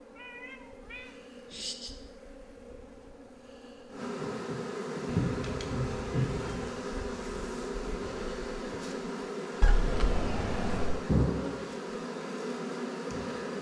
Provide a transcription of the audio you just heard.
(no speech)